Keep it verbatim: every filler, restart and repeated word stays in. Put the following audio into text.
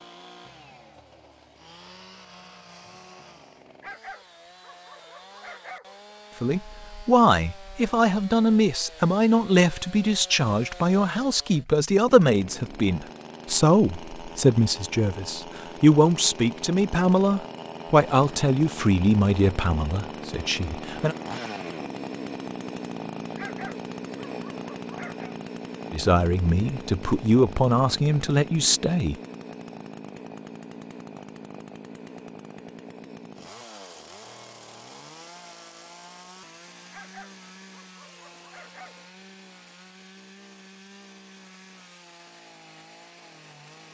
Why, if I have done amiss, am I not left to be discharged by your housekeeper as the other maids have been? So, said Missus Jervis, you won't speak to me, Pamela? Why, I'll tell you freely, my dear Pamela, said she, and desiring me to put you upon asking him to let you stay.